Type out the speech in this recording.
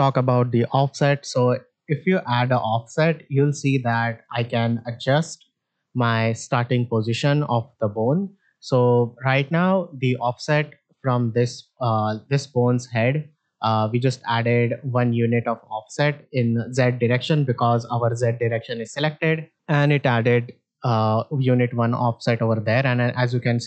talk about the offset. So if you add an offset, you'll see that I can adjust my starting position of the bone. So right now the offset from this bone's head, we just added 1 unit of offset in Z direction because our Z direction is selected, and it added unit 1 offset over there. And as you can see,